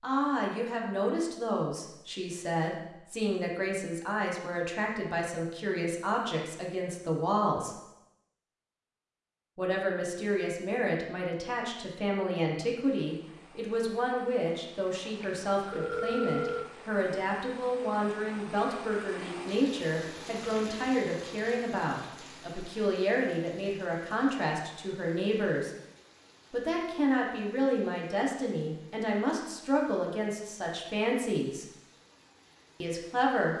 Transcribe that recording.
Ah, you have noticed those, she said, seeing that Grace's eyes were attracted by some curious objects against the walls. Whatever mysterious merit might attach to family antiquity, it was one which, though she herself could claim it, her adaptable, wandering, Weltbürgerliche nature had grown tired of caring about, a peculiarity that made her a contrast to her neighbors. But that cannot be really my destiny, and I must struggle against such fancies. He is clever,